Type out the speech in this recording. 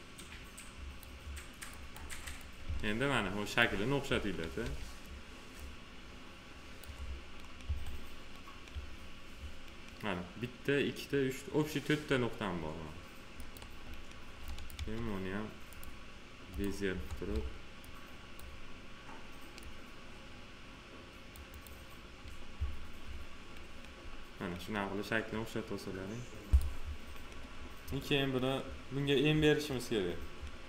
Endi mana bu shaklini o'xshatinglar-da. Mana bitta, ikkita, uchta, общий 4 ta nuqtam bor. Keyin buni ham bezier turib mana shunaqa qilib shaklni o'xshatib olsalaring. Keyin bunga em berishimiz kerak.